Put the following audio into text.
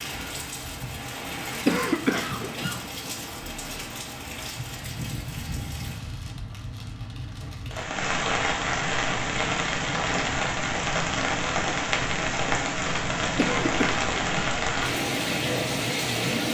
(no speech)